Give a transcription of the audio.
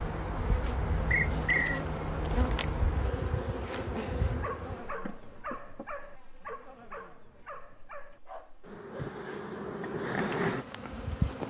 (no speech)